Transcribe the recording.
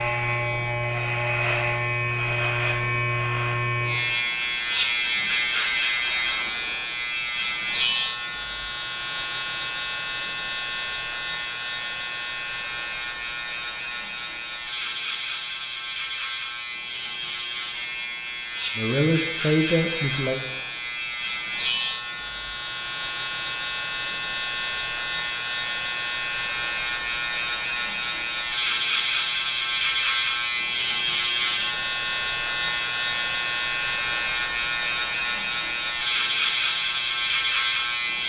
The reverse side is like